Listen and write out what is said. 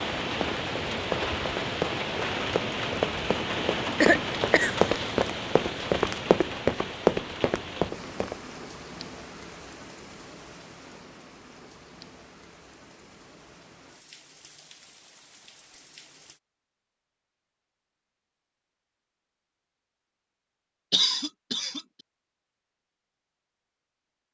(no speech)